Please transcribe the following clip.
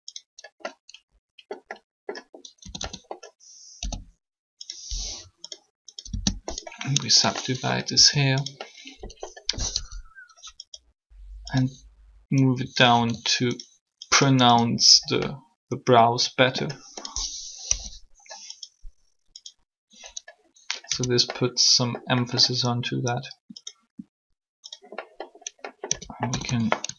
And we subdivide this here and move it down to pronounce the brows better. So this puts some emphasis onto that. And we can